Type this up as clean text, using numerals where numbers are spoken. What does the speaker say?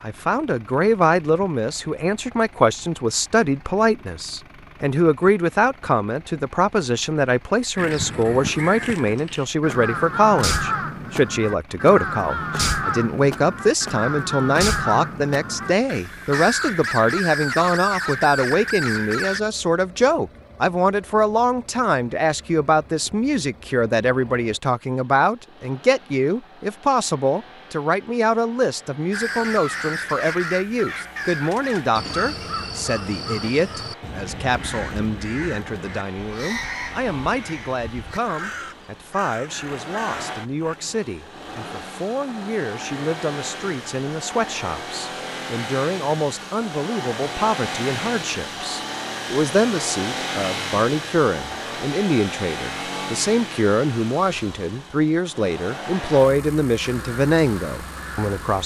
I found a grave-eyed little miss who answered my questions with studied politeness, and who agreed without comment to the proposition that I place her in a school where she might remain until she was ready for college, should she elect to go to college. I didn't wake up this time until 9 o'clock the next day, the rest of the party having gone off without awakening me as a sort of joke. I've wanted for a long time to ask you about this music cure that everybody is talking about, and get you, if possible, to write me out a list of musical nostrums for everyday use. "Good morning, doctor," said the idiot, as Capsule MD entered the dining room. "I am mighty glad you've come." At 5, she was lost in New York City, and for 4 years she lived on the streets and in the sweatshops, enduring almost unbelievable poverty and hardships. It was then the seat of Barney Curran, an Indian trader, the same Curran whom Washington, 3 years later, employed in the mission to Venango. Across